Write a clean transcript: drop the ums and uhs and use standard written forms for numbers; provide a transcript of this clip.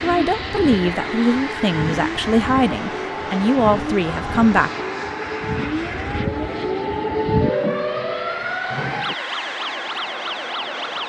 For I don't believe that little thing was actually hiding, and you all three have come back.